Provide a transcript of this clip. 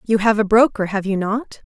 You have a broker, have you not?